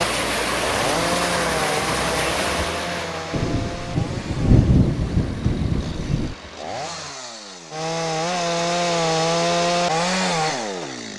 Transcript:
(no speech)